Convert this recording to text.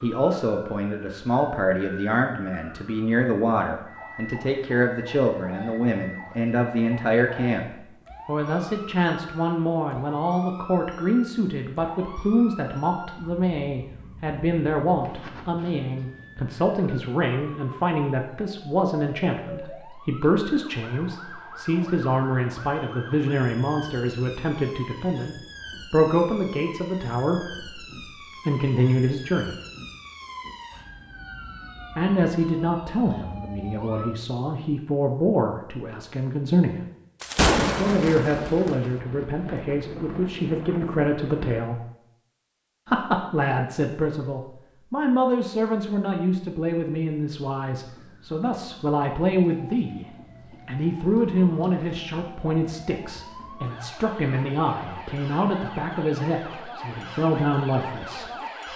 He also appointed a small party of the armed men to be near the water, and to take care of the children and the women, and of the entire camp. For thus it chanced one morn, when all the court, green suited, but with plumes that mocked the May, had been their wont a Maying, consulting his ring, and finding that this was an enchantment, he burst his chains, seized his armour in spite of the visionary monsters who attempted to defend it, broke open the gates of the tower, and continued his journey. And as he did not tell him the meaning of what he saw, he forbore to ask him concerning it. Guinevere had full leisure to repent the haste with which she had given credit to the tale. "Ha, lad," said Perceval, "my mother's servants were not used to play with me in this wise, so thus will I play with thee." And he threw at him one of his sharp-pointed sticks, and it struck him in the eye and came out at the back of his head, so that he fell down lifeless.